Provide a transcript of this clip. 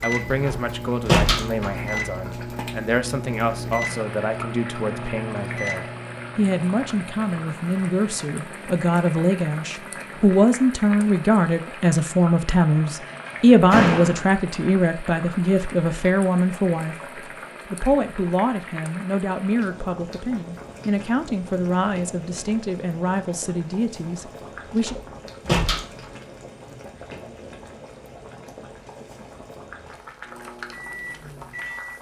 I will bring as much gold as I can lay my hands on, and there is something else also that I can do towards paying my fare. He had much in common with Ninursu, a god of Lagash, who was in turn regarded as a form of Tammuz. Eabani was attracted to Erech by the gift of a fair woman for wife. The poet who lauded him no doubt mirrored public opinion. In accounting for the rise of distinctive and rival city deities, we should...